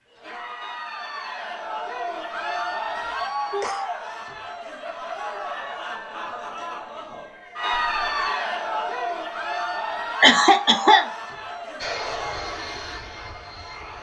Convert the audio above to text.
(no speech)